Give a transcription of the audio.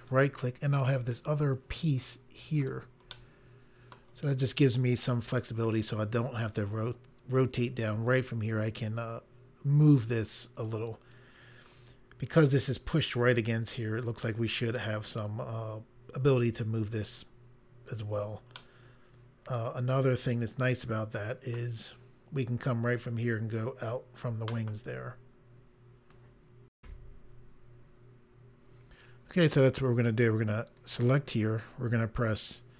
right click, and I'll have this other piece here. So that just gives me some flexibility so I don't have to rotate down right from here. I can move this a little. Because this is pushed right against here, it looks like we should have some ability to move this as well. Another thing that's nice about that is we can come right from here and go out from the wings there. Okay, so that's what we're going to do. We're going to select here. We're going to press